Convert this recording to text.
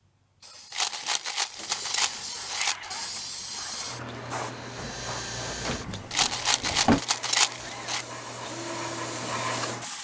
(no speech)